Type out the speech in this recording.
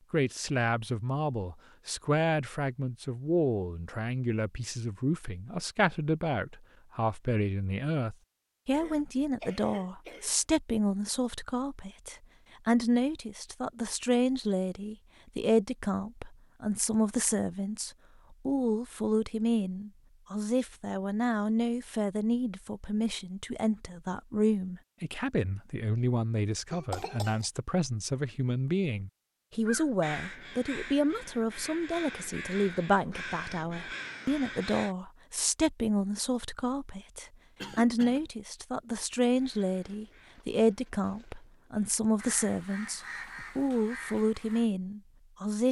Great slabs of marble, squared fragments of wall, and triangular pieces of roofing are scattered about, half buried in the earth. Pierre went in at the door, stepping on the soft carpet, and noticed that the strange lady, the aide-de-camp, and some of the servants all followed him in, as if there were now no further need for permission to enter that room. A cabin, the only one they discovered, announced the presence of a human being. He was aware that it would be a matter of some delicacy to leave the bank at that hour. In at the door, stepping on the soft carpet, and noticed that the strange lady, the aide-de-camp, and some of the servants all followed him in, as if